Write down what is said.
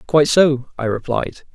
"Quite so," I replied.